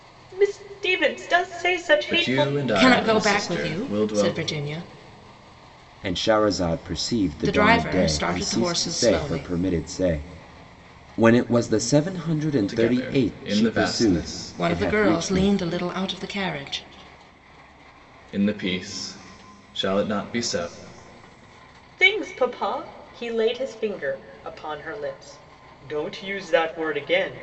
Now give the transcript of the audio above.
Miss Stevens does say such hateful... Cannot go back with you, said Virginia. And Shahrazad perceived the driver started the horses slowly. Permitted say. When it was the 738th, she pursued. One of the girls leaned a little out of the carriage. In the peace, shall it not be so? Things, Papa. He laid his finger upon her lips. Don't use that word again.